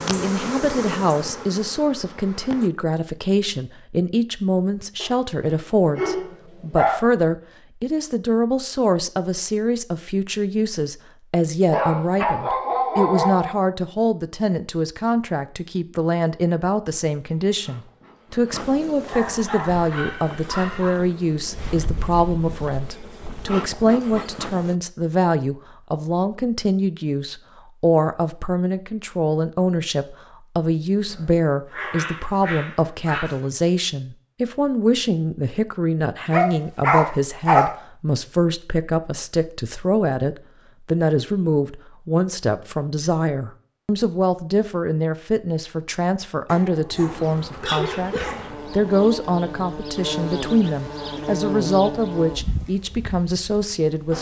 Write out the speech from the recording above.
The inhabited house is a source of continued gratification in each moment's shelter it affords, but further, it is the durable source of a series of future uses as yet unripened. It was not hard to hold the tenant to his contract to keep the land in about the same condition. To explain what fixes the value of the temporary use is the problem of rent. To explain what determines the value of long-continued use or of permanent control and ownership of a use bearer is the problem of capitalization. If one wishing the hickory nut hanging above his head must first pick up a stick to throw at it, the nut is removed one step from desire. Forms of wealth differ in their fitness for transfer under the two forms of contract. There goes on a competition between them, as a result of which each becomes associated with